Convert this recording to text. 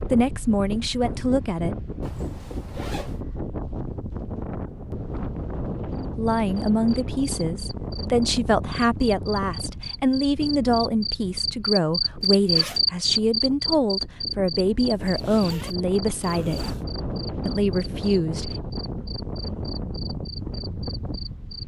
The next morning she went to look at it. Lying among the pieces. Then she felt happy at last, and leaving the doll in peace to grow, waited, as she had been told, for a baby of her own to lay beside it. It refused.